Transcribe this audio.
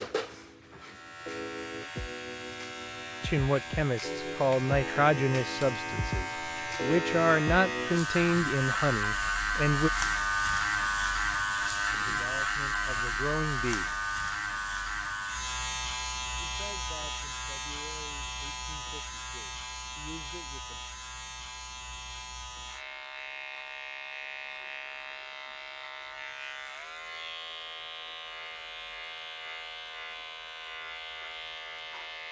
What chemists call nitrogenous substances, which are not contained in honey, and which the development of the growing bee. He says that in February 1852, he used it with the